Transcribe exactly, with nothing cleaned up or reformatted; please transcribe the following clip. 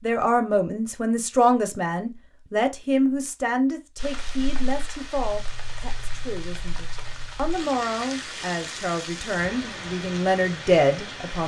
There are moments when the strongest man, let him who standeth take heed lest he fall. That's true, isn't it? On the morrow, as Charles returned, leaving Leonard dead upon